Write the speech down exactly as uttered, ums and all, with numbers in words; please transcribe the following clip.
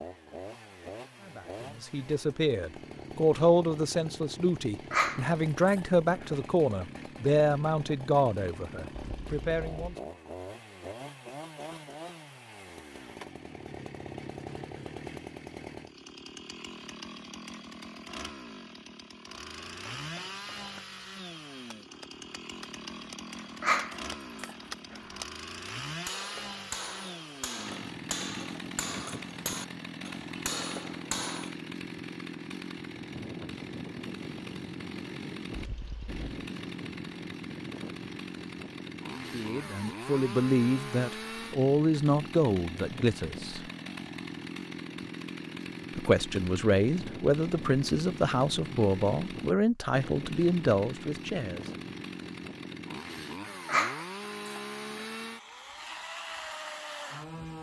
He disappeared, caught hold of the senseless Looty, and having dragged her back to the corner, there mounted guard over her, preparing once more. And fully believed that all is not gold that glitters. The question was raised whether the princes of the House of Bourbon were entitled to be indulged with chairs.